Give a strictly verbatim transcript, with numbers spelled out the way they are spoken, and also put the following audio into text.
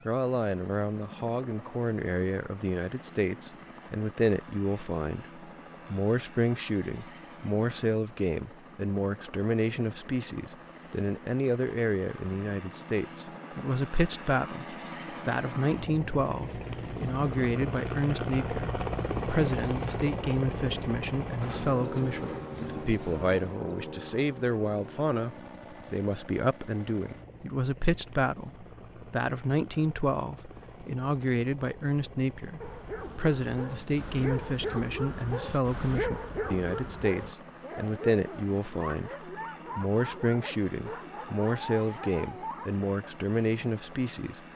draw a line around the hog and corn area of the United States, and within it you will find more spring shooting, more sale of game, and more extermination of species than in any other area in the United States. It was a pitched battle, that of nineteen twelve, inaugurated by Ernest Napier, president of the State Game and Fish Commission, and his fellow commissioner. If the people of Idaho wish to save their wild fauna, they must be up and doing. It was a pitched battle, that of nineteen twelve, inaugurated by Ernest Napier, president of the State Game and Fish Commission, and his fellow commissioner. The United States, and within it you will find more spring shooting, more sale of game, and more extermination of species